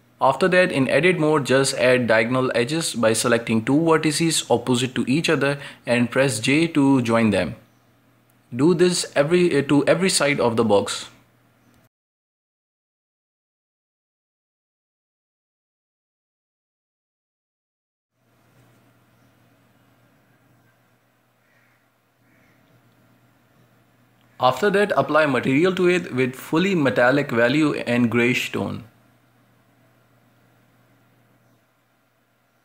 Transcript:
After that, in edit mode, just add diagonal edges by selecting 2 vertices opposite to each other and press J to join them. Do this to every side of the box. After that, apply material to it with fully metallic value and grayish tone.